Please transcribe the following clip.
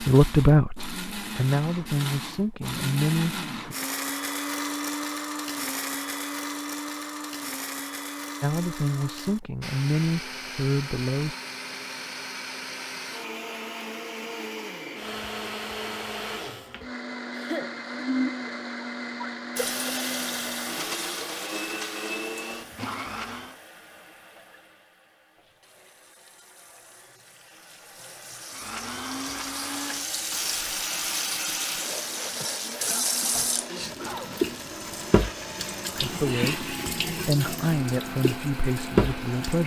He looked about, and now the thing was sinking in many... heard the low... away and eyeing it from a few paces with real pleasure.